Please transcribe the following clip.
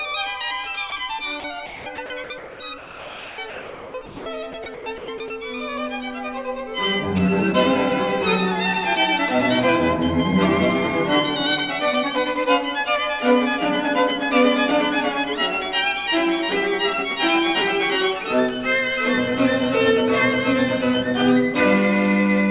(no speech)